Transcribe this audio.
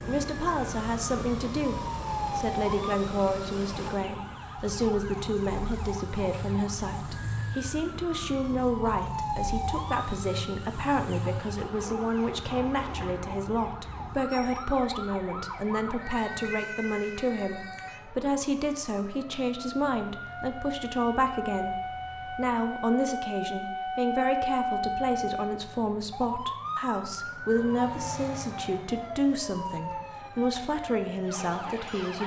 "Mr. Palliser has something to do," said Lady Glencora to Mr. Grey, as soon as the two men had disappeared from her sight. He seemed to assume no right, as he took that position apparently because it was the one which came naturally to his lot. Burgo had paused a moment, and then prepared to rake the money to him, but as he did so he changed his mind, and pushed it all back again, now, on this occasion, being very careful to place it on its former spot. House, with a nervous solicitude to do something, and was flattering himself that he was